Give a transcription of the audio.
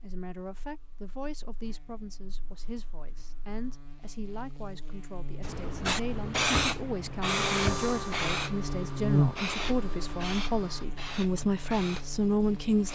As a matter of fact, the voice of these provinces was his voice, and, as he likewise controlled the estates in Zeeland, he could always count on a majority vote in the States General in support of his foreign policy. And with my friend, Sir Norman Kingsley,